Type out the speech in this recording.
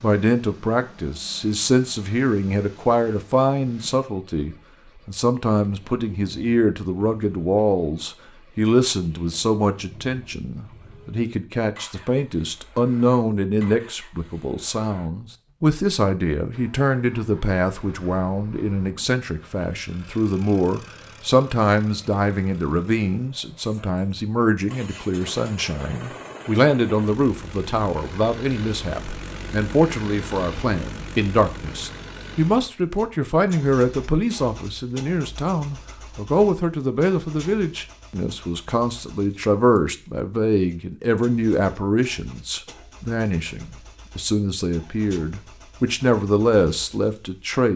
By dint of practice his sense of hearing had acquired a fine subtlety, and sometimes, putting his ear to the rugged walls, he listened with so much attention that he could catch the faintest unknown and inexplicable sounds. With this idea he turned into the path which wound in an eccentric fashion through the moor, sometimes diving into ravines, and sometimes emerging into clear sunshine. We landed on the roof of the tower without any mishap, and, fortunately for our plan, in darkness. "You must report your finding her at the police office in the nearest town, or go with her to the bailiff of the village." This was constantly traversed by vague and ever new apparitions, vanishing as soon as they appeared, which nevertheless left a trace